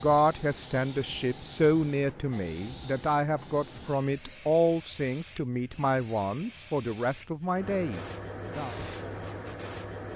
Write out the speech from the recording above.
God has sent a ship so near to me that I have got from it all things to meet my wants for the rest of my days. Thus